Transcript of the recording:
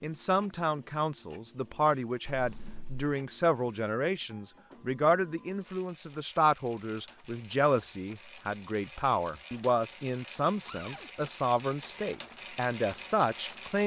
In some town councils, the party which had, during several generations, regarded the influence of the stadtholders with jealousy had great power. It was, in some sense, a sovereign state, and as such, claimed